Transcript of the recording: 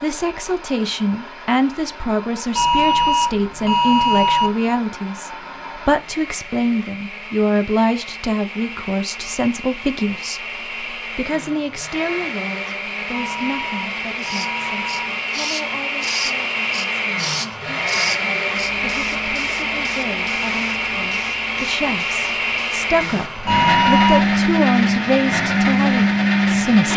This exaltation and this progress are spiritual states and intellectual realities, but to explain them, you are obliged to have recourse to sensible figures, because in the exterior world there is nothing that is not sensible. Homo always saw because the principal day at our time, the shafts, stuck up, looked like two arms raised to heaven, cynicism.